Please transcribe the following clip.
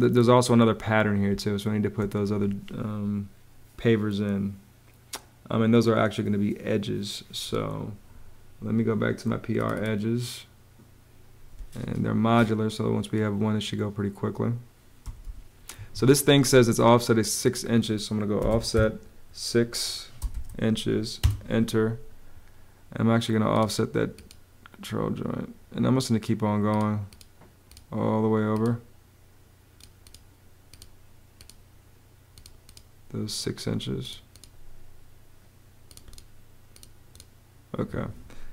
There's also another pattern here too, so I need to put those other pavers in. And those are actually going to be edges. So let me go back to my PR edges. And they're modular, so once we have one, it should go pretty quickly. So this thing says its offset is 6 inches, so I'm going to go offset 6 inches, enter. And I'm actually going to offset that control joint. And I'm just going to keep on going all the way over those 6 inches. Okay.